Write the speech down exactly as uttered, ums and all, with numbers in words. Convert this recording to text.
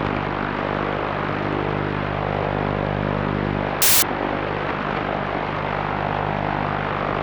(no speech)